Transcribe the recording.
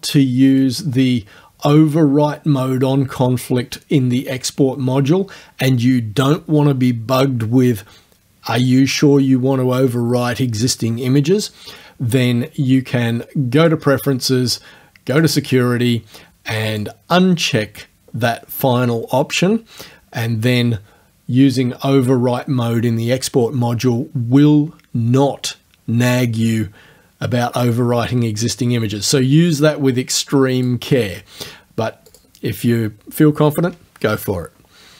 to use the overwrite mode on conflict in the export module, and you don't want to be bugged with, are you sure you want to overwrite existing images? Then you can go to preferences, go to security, and uncheck that final option, and then using overwrite mode in the export module will not nag you about overwriting existing images. So use that with extreme care, but if you feel confident, go for it.